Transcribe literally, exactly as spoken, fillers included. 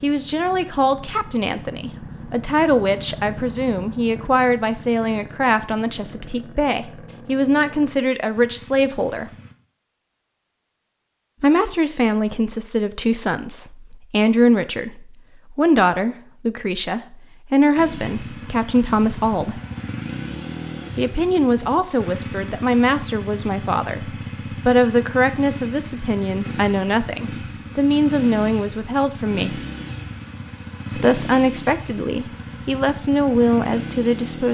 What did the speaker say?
He was generally called Captain Anthony, a title which, I presume, he acquired by sailing a craft on the Chesapeake Bay. He was not considered a rich slaveholder. My master's family consisted of two sons, Andrew and Richard, one daughter, Lucretia, and her husband, Captain Thomas Auld. The opinion was also whispered that my master was my father, but of the correctness of this opinion I know nothing. The means of knowing was withheld from me. Thus unexpectedly, he left no will as to the disposition